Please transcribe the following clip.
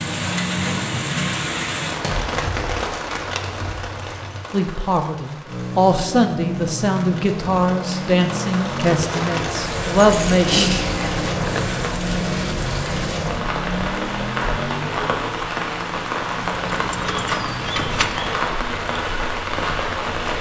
Poverty, all Sunday the sound of guitars, dancing, castanets, love-making.